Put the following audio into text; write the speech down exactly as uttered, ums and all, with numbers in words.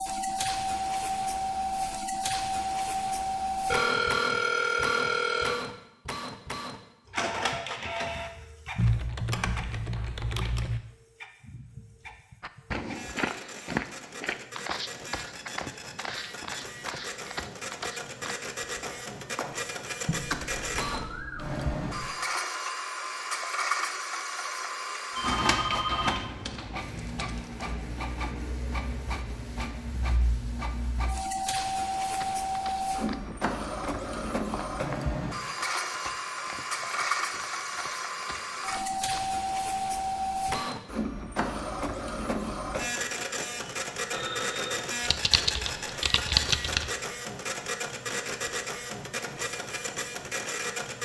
(no speech)